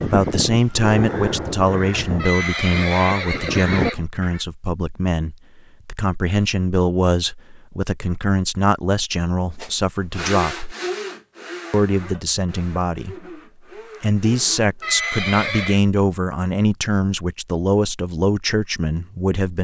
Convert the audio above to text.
About the same time at which the Toleration Bill became law with the general concurrence of public men, the Comprehension Bill was, with a concurrence not less general, suffered to drop the majority of the dissenting body. And these sects could not be gained over on any terms which the lowest of low churchmen would have been